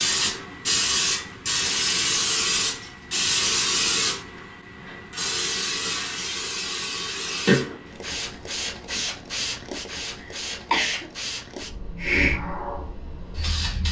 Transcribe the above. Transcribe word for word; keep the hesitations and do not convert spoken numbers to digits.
(no speech)